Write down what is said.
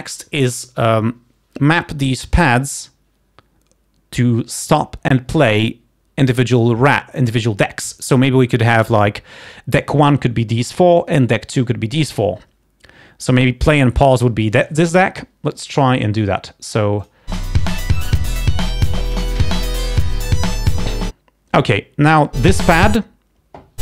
Next is map these pads to stop and play individual decks. So maybe we could have like deck 1 could be these 4 and deck 2 could be these 4. So maybe play and pause would be this deck. Let's try and do that. So okay, now this pad